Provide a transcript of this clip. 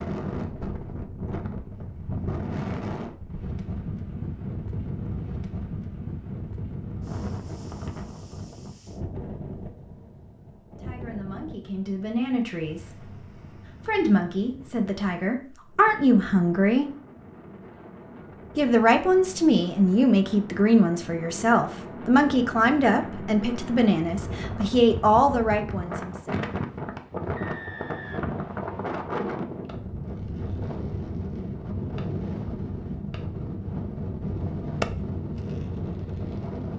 Tiger and the monkey came to the banana trees. "Friend Monkey," said the tiger, "aren't you hungry? Give the ripe ones to me, and you may keep the green ones for yourself." The monkey climbed up and picked the bananas, but he ate all the ripe ones himself.